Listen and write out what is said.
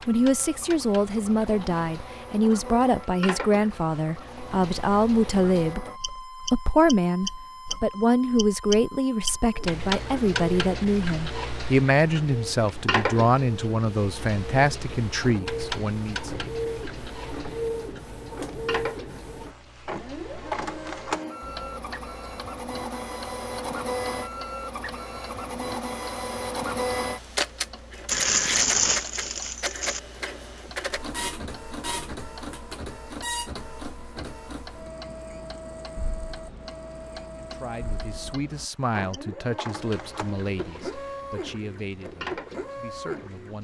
When he was 6 years old, his mother died, and he was brought up by his grandfather, Abd al-Muttalib, a poor man, but one who was greatly respected by everybody that knew him. He imagined himself to be drawn into one of those fantastic intrigues one meets him. Tried with his sweetest smile to touch his lips to Milady's, but she evaded him, to be certain of one